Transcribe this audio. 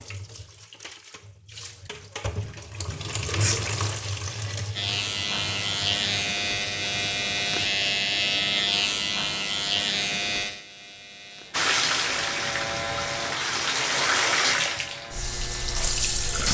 (no speech)